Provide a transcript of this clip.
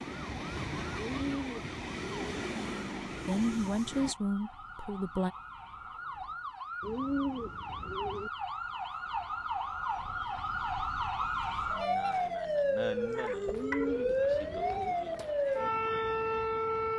Then he went to his room, pulled the blanket.